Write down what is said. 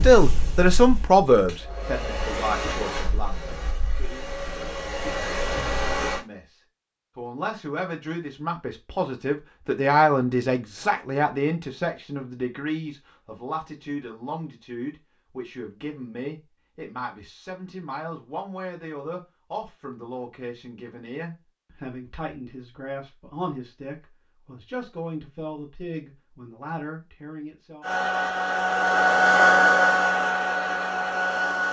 Still, there are some proverbs, said Mr. Whitefoot at last, so unless whoever drew this map is positive that the island is exactly at the intersection of the degrees of latitude and longitude which you have given me, it might be 70 miles one way or the other off from the location given here." Having tightened his grasp on his stick, was just going to fell the pig when the latter, tearing itself